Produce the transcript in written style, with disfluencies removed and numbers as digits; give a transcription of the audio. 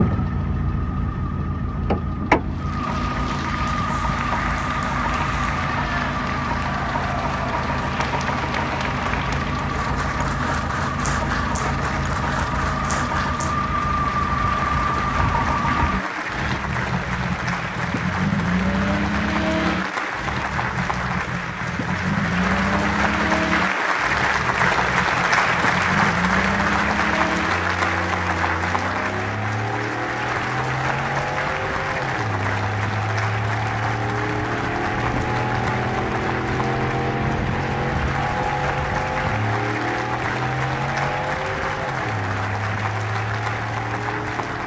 (no speech)